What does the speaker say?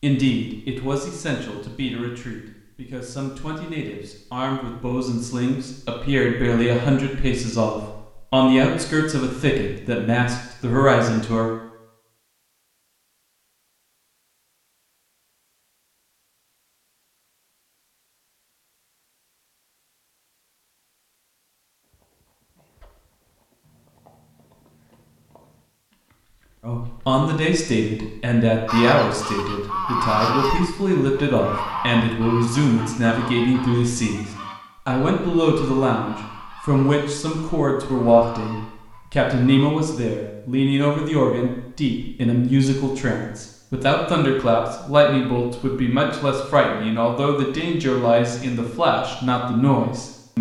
Indeed, it was essential to beat a retreat, because some 20 natives, armed with bows and slings, appeared barely 100 paces off, on the outskirts of a thicket that masked the horizon to our On the day stated, and at the hour stated, the tide will peacefully lift it off, and it will resume its navigating through the seas. I went below to the lounge, from which some chords were wafting. Captain Nemo was there, leaning over the organ, deep in a musical trance. Without thunderclaps, lightning bolts would be much less frightening, although the danger lies in the flash, not the noise.